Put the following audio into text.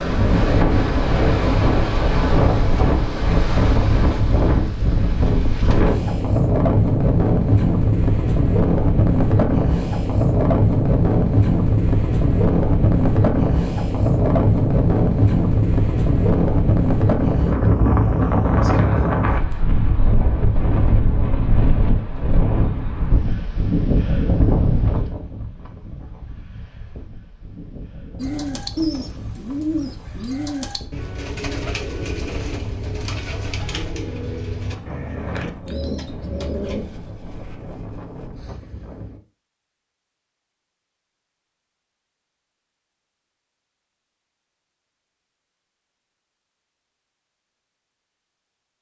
(no speech)